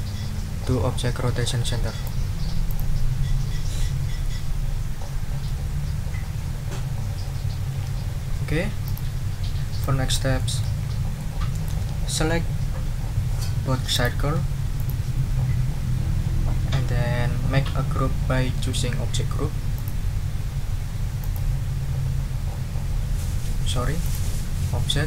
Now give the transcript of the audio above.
to object rotation center. Okay, for next steps, select both circle and then make a group by choosing object group. Object